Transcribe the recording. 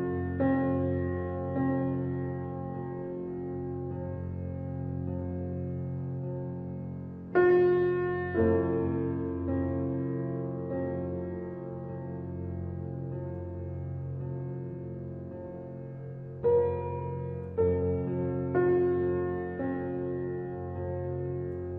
(no speech)